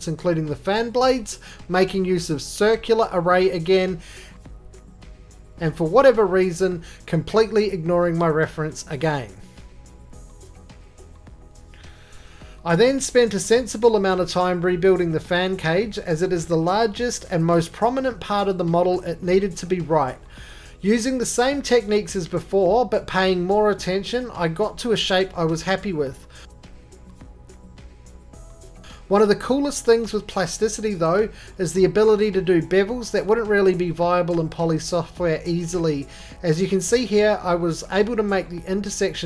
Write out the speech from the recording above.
including the fan blades, making use of circular array again, and for whatever reason completely ignoring my reference again. I then spent a sensible amount of time rebuilding the fan cage, as it is the largest and most prominent part of the model. It needed to be right. Using the same techniques as before, but paying more attention, I got to a shape I was happy with. One of the coolest things with plasticity though is the ability to do bevels that wouldn't really be viable in Poly software easily. As you can see here, I was able to make the intersection